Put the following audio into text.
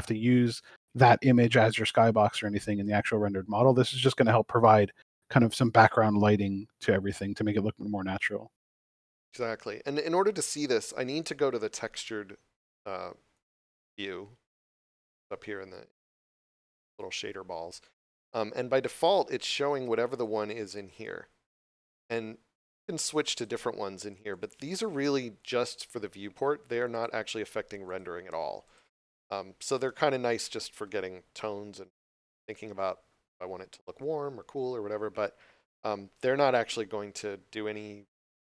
to use that image as your skybox or anything in the actual rendered model. This is just going to help provide kind of some background lighting to everything to make it look more natural. Exactly. And in order to see this, I need to go to the textured view up here in the little shader balls. And by default, it's showing whatever the one is in here. And you can switch to different ones in here, but these are really just for the viewport. They are not actually affecting rendering at all. So they're kind of nice just for getting tones and thinking about if I want it to look warm or cool or whatever, but they're not actually going to do any